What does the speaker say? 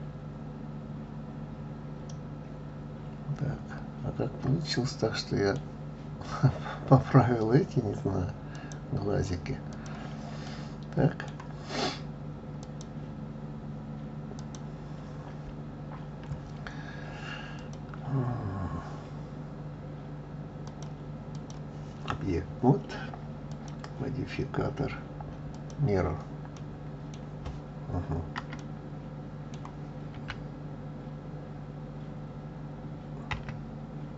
Так, а как получилось так, что я поправил эти, не знаю, глазики. Так. Объект мод, модификатор mirror.